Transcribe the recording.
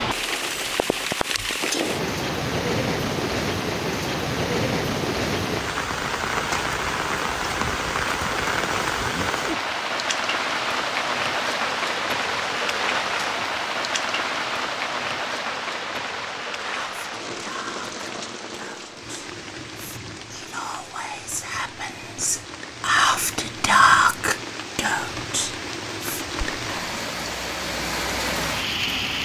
(no speech)